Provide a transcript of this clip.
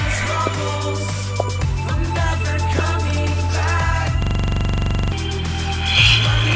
(no speech)